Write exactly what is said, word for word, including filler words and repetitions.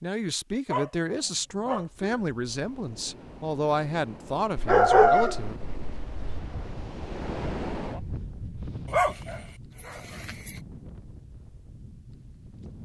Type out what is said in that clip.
Now you speak of it, there is a strong family resemblance, although I hadn't thought of him as a relative.